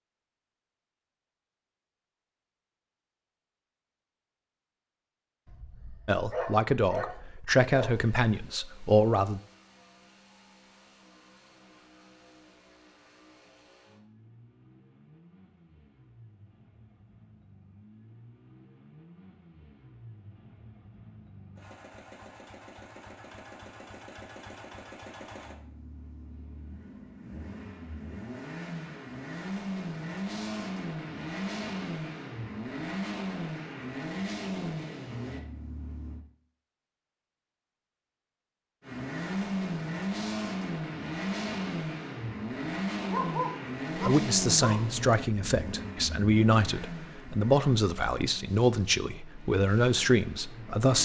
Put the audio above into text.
Like a dog, track out her companions, or rather I witnessed the same striking effect, and we united, and the bottoms of the valleys in northern Chile, where there are no streams, are thus